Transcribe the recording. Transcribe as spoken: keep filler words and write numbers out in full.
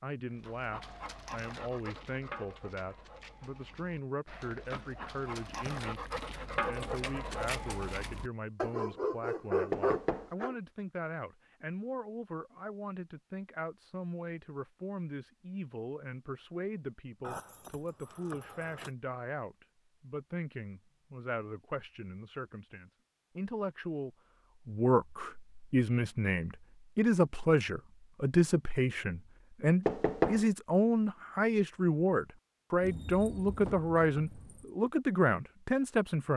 I didn't laugh. I am always thankful for that. But the strain ruptured every cartilage in me, and for weeks afterward I could hear my bones clack when I walked. I wanted to think that out, and moreover, I wanted to think out some way to reform this evil and persuade the people to let the foolish fashion die out. But thinking was out of the question in the circumstances. Intellectual work is misnamed. It is a pleasure, a dissipation, and is its own highest reward. Pray don't look at the horizon, look at the ground, ten steps in front.